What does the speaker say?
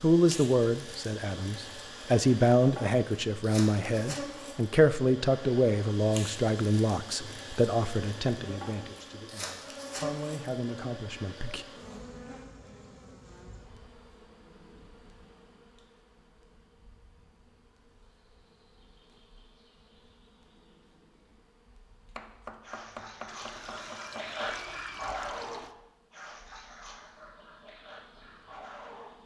"Fool is the word," said Adams, as he bound a handkerchief round my head and carefully tucked away the long straggling locks that offered a tempting advantage to the enemy. Conway had an accomplishment